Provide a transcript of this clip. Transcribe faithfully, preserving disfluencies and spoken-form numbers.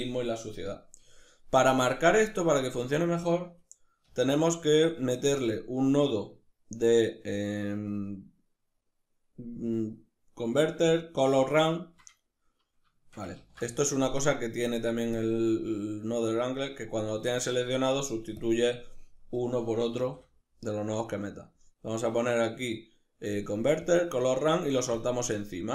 y la suciedad. Para marcar esto, para que funcione mejor, tenemos que meterle un nodo de eh, converter color run. Vale, esto es una cosa que tiene también el, el nodo de Wrangler, que cuando lo tienes seleccionado sustituye uno por otro de los nodos que meta. Vamos a poner aquí eh, converter color run y lo soltamos encima.